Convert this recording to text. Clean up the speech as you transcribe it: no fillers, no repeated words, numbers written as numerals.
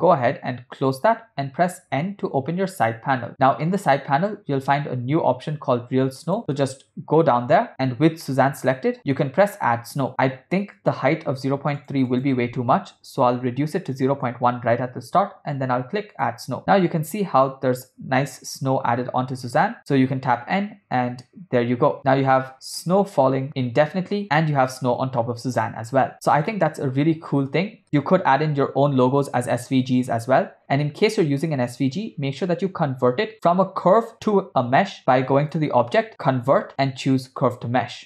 go ahead and close that and press N to open your side panel. Now in the side panel, you'll find a new option called Real Snow. So just go down there, and with Suzanne selected, you can press Add Snow. I think the height of 0.3 will be way too much, so I'll reduce it to 0.1 right at the start, and then I'll click Add Snow. Now you can see how there's nice snow added onto Suzanne. So you can tap N, and there you go. Now you have snow falling indefinitely, and you have snow on top of Suzanne as well. So I think that's a really cool thing. You could add in your own logos as SVGs as well. And in case you're using an SVG, make sure that you convert it from a curve to a mesh by going to the object, convert, and choose curve to mesh.